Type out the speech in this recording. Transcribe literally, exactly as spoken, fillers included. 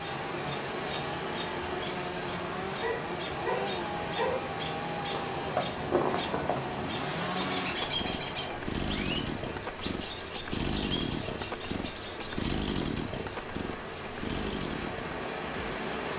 (no speech)